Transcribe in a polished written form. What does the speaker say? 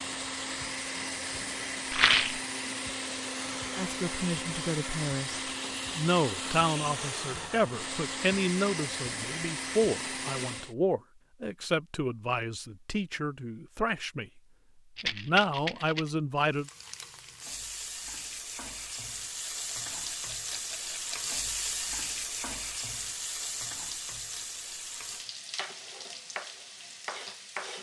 Ask your permission to go to Paris. No town officer ever took any notice of me before I went to war, except to advise the teacher to thrash me. And now I was invited.